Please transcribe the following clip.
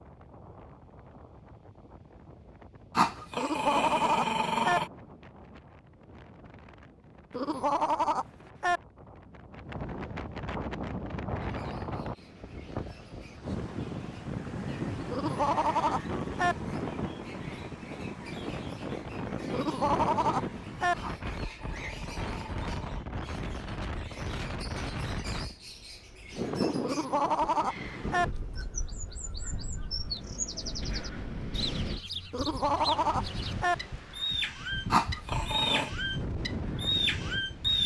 (no speech)